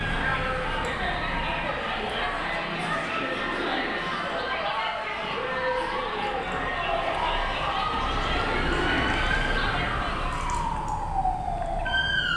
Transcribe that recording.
(no speech)